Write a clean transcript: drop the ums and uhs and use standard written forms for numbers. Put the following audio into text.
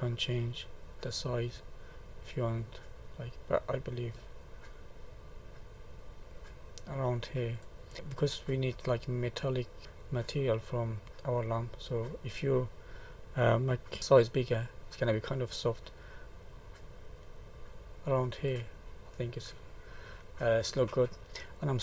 and change the size if you want, like, but I believe around here, because we need like metallic material from our lamp. So if you make size bigger, it's gonna be kind of soft. Around here I think it's not good, and I'm